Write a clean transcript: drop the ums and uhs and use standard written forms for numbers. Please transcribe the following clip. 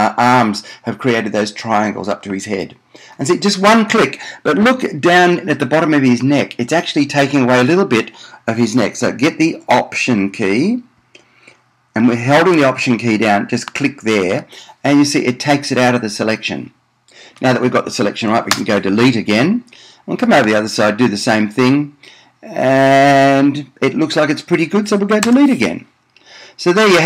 arms have created those triangles up to his head. And see, just one click, but look down at the bottom of his neck. It's actually taking away a little bit of his neck. So get the Option key, and we're holding the Option key down, just click there, and you see it takes it out of the selection. Now that we've got the selection right, we can go Delete again, and come over the other side, do the same thing, and it looks like it's pretty good, so we'll go Delete again. So there you